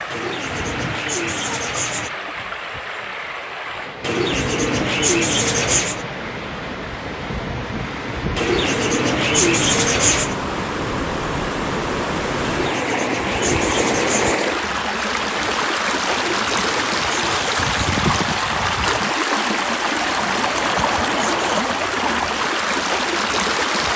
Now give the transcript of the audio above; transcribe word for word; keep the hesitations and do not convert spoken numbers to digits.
(no speech)